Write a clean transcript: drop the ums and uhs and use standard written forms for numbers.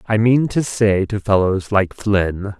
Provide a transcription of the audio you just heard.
I mean to say to fellows like Flynn